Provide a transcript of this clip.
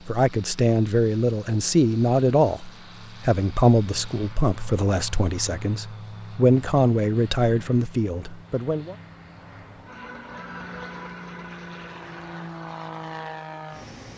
for I could stand very little and see not at all, having pummeled the school pump for the last 20 seconds, when Conway retired from the field. But when